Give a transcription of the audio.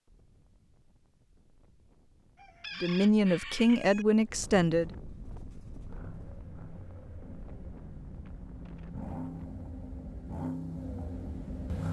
Dominion of King Edwin extended.